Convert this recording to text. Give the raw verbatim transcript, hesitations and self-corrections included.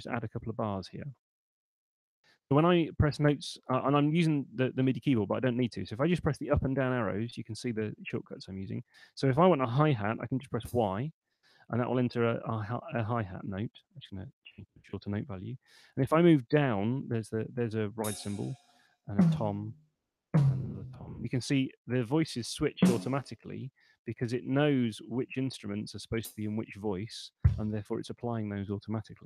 Just add a couple of bars here. So when I press notes, uh, and I'm using the, the MIDI keyboard, but I don't need to. So if I just press the up and down arrows, you can see the shortcuts I'm using. So if I want a hi-hat, I can just press Y, and that will enter a, a, a hi-hat note. I'm just going to change the shorter note value. And if I move down, there's the there's a ride cymbal and a tom and another tom. You can see the voices switch automatically because it knows which instruments are supposed to be in which voice, and therefore it's applying those automatically.